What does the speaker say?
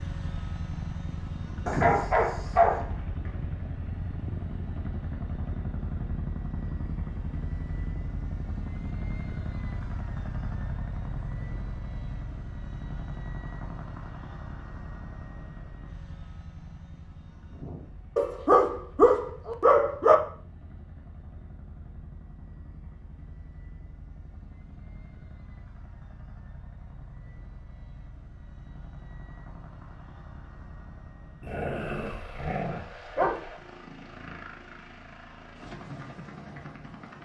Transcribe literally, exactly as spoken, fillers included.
(no speech)